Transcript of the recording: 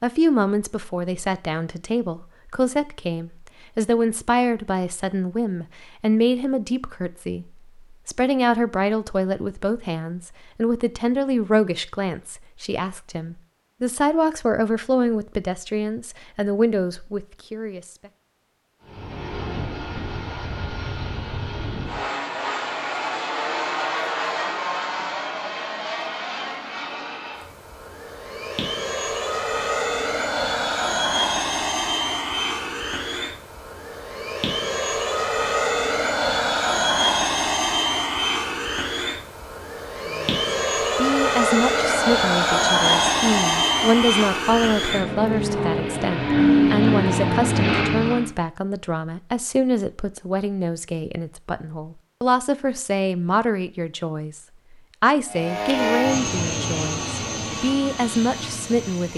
A few moments before they sat down to table, Cosette came, as though inspired by a sudden whim, and made him a deep curtsy. Spreading out her bridal toilet with both hands, and with a tenderly roguish glance, she asked him. The sidewalks were overflowing with pedestrians, and the windows with curious spectators. As much smitten with each other as he, one does not follow a pair of lovers to that extent, and one is accustomed to turn one's back on the drama as soon as it puts a wedding nosegay in its buttonhole. Philosophers say, moderate your joys. I say, give rein to your joys. Be as much smitten with